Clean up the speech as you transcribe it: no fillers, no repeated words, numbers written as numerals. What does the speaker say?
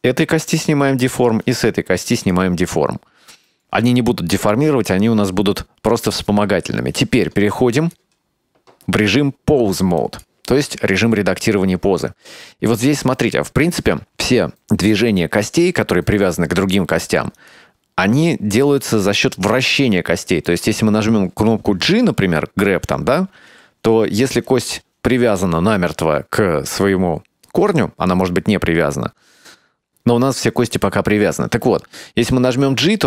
этой кости снимаем деформ, и с этой кости снимаем деформ. Они не будут деформировать, они у нас будут просто вспомогательными. Теперь переходим в режим Pose Mode, то есть режим редактирования позы. И вот здесь, смотрите, в принципе, все движения костей, которые привязаны к другим костям, они делаются за счет вращения костей. То есть, если мы нажмем кнопку G, например, Grab там, да, то если кость привязана намертво к своему корню, она может быть не привязана, но у нас все кости пока привязаны. Так вот, если мы нажмем G, то